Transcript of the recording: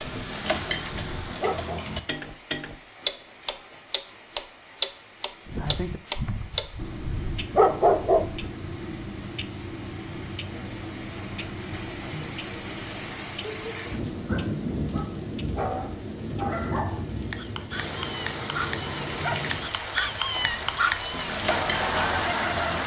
I think